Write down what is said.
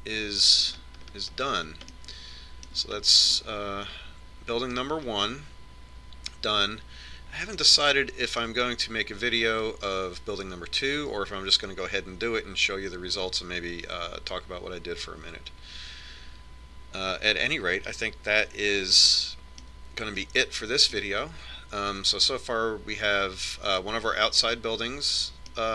is done. So that's building number 1 done. I haven't decided if I'm going to make a video of building number 2 or if I'm just going to go ahead and do it and show you the results and maybe talk about what I did for a minute. At any rate, I think that is going to be it for this video. So far we have one of our outside buildings